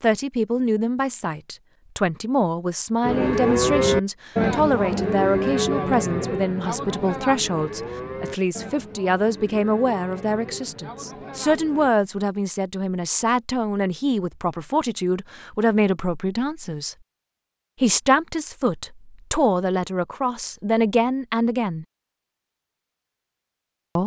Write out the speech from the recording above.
30 people knew them by sight. 20 more, with smiling demonstrations, tolerated their occasional presence within hospitable thresholds. At least 50 others became aware of their existence. Certain words would have been said to him in a sad tone, and he, with proper fortitude, would have made appropriate answers. He stamped his foot, tore the letter across, then again and again.